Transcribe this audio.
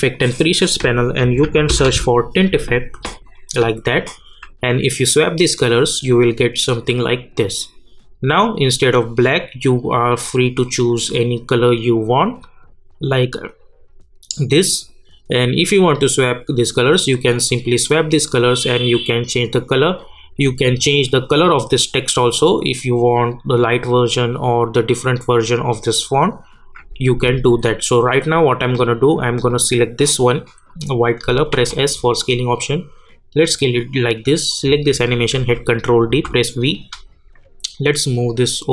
effect and presets panel, and you can search for tint effect like that, and if you swap these colors you will get something like this. Now instead of black you are free to choose any color you want like this, and if you want to swap these colors you can simply swap these colors and you can change the color. You can change the color of this text also. If you want the light version or the different version of this font, you can do that. So right now what I'm gonna do, I'm gonna select this one, white color, press S for scaling option. Let's scale it like this. Select this animation, hit Ctrl D, press V. Let's move this